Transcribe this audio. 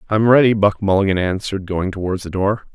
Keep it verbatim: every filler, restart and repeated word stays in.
"I'm ready," Buck Mulligan answered, going towards the door.